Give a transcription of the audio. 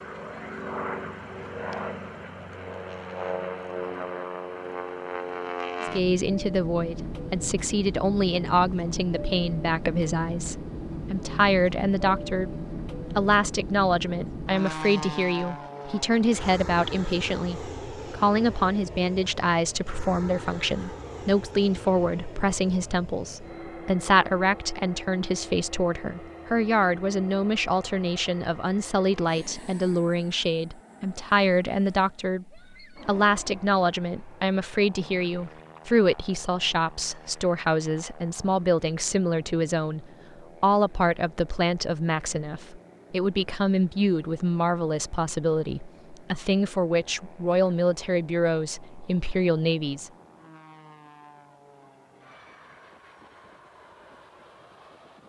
Gaze into the void had succeeded only in augmenting the pain back of his eyes. I'm tired, and the doctor... A last acknowledgement. I am afraid to hear you. He turned his head about impatiently, calling upon his bandaged eyes to perform their function. Noakes leaned forward, pressing his temples, then sat erect and turned his face toward her. Her yard was a gnomish alternation of unsullied light and alluring shade. I'm tired, and the doctor... A last acknowledgement. I am afraid to hear you. Through it he saw shops, storehouses, and small buildings similar to his own, all a part of the plant of Maxineff. It would become imbued with marvelous possibility, a thing for which royal military bureaus, imperial navies,